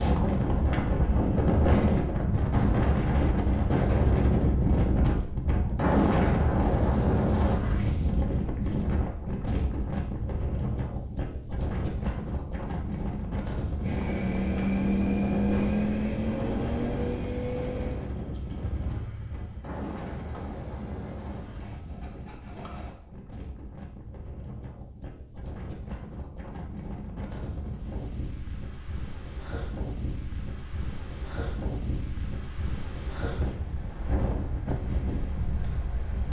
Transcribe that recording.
(no speech)